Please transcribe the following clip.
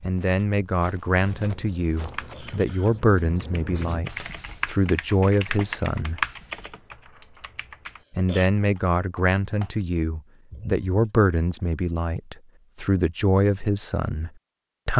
And then may God grant unto you that your burdens may be light, through the joy of his Son. And then may God grant unto you that your burdens may be light, through the joy of his Son.